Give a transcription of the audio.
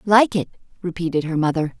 Like it, repeated her mother.